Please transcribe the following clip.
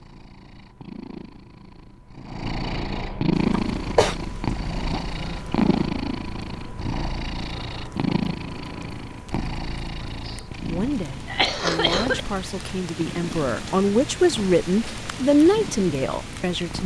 One day, a large parcel came to the emperor on which was written, "The Nightingale, treasure to